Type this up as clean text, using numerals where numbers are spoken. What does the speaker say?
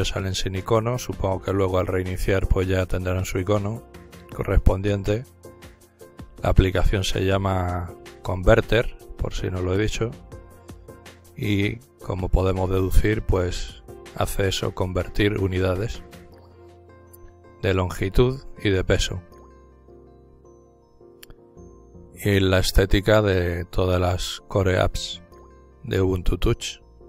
salen sin icono. Supongo que luego al reiniciar pues ya tendrán su icono correspondiente. La aplicación se llama Converter, por si no lo he dicho, y como podemos deducir pues hace eso, convertir unidades de longitud y de peso. Y la estética de todas las Core Apps de Ubuntu Touch.